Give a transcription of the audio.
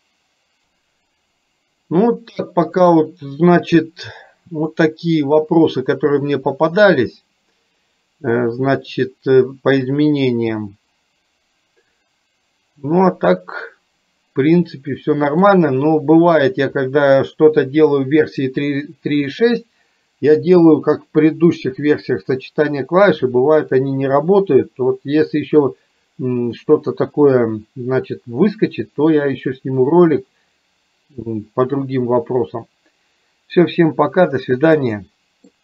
Ну, так, пока вот, значит, вот такие вопросы, которые мне попадались, значит, по изменениям. Ну, а так, в принципе, все нормально. Но бывает, я когда что-то делаю в версии 3.6, я делаю, как в предыдущих версиях, сочетания клавиш, и бывает, они не работают. Вот если еще что-то такое, значит, выскочит, то я еще сниму ролик по другим вопросам. Все, всем пока, до свидания.